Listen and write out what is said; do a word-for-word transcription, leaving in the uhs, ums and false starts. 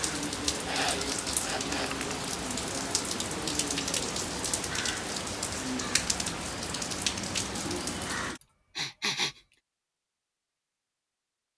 (no speech)